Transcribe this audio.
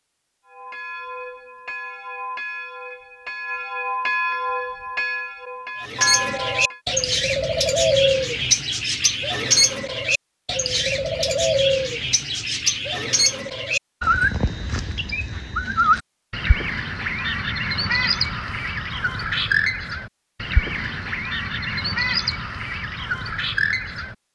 (no speech)